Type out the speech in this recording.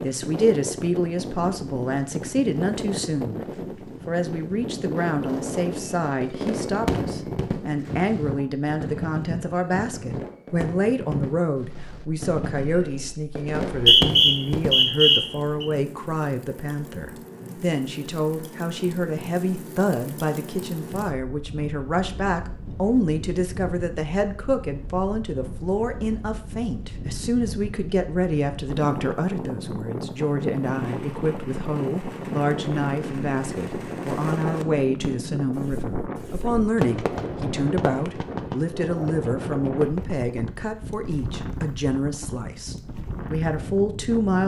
This we did as speedily as possible, and succeeded none too soon, for as we reached the ground on the safe side, he stopped us, and angrily demanded the contents of our basket. When late on the road, we saw coyotes sneaking out for their evening meal and heard the faraway cry of the panther. Then she told how she heard a heavy thud by the kitchen fire, which made her rush back, only to discover that the head cook had fallen to the floor in a faint. As soon as we could get ready after the doctor uttered those words, Georgia and I, equipped with hoe, large knife, and basket, were on our way to the Sonoma River. Upon learning, he turned about, lifted a liver from a wooden peg, and cut for each a generous slice. We had a full 2 miles